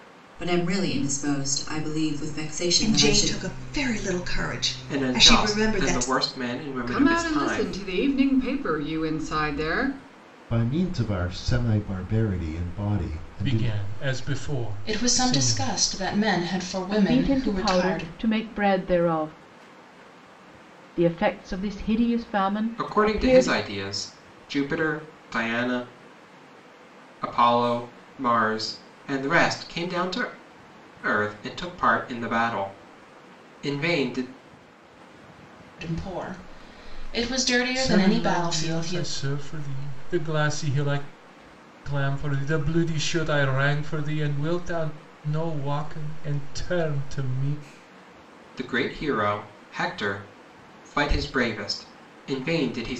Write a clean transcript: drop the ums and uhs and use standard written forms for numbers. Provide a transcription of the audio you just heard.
But I'm really indisposed. I believe with vexation and that Jane took a very little courage. And then Joust, the worst man and women of his time. Come out and listen to the evening paper, you inside there. By means of our semi-barbarity in body... began, as before. It was some disgust that men had for women who were tired. To make bread thereof. The effects of this hideous famine... According to his ideas, Jupiter, Diana, Apollo, Mars, and the rest came down to Earth and took part in the battle. In vain did... and poor. It was dirtier than any battlefield he had... for thee. The glassy hill I climb for thee, the bloody shirt I rang for thee, and wilt thou no walken and turn to me? The great hero, Hector, fight his bravest. In vain did he